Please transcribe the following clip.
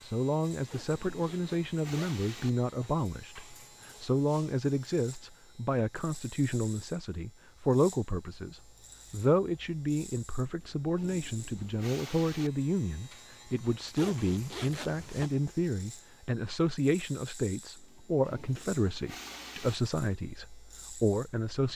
so long as the separate organization of the members be not abolished, so long as it exists by a constitutional necessity for local purposes, though it should be in perfect subordination to the general authority of the Union, it would still be, in fact and in theory, an association of states or a confederacy of societies, or an association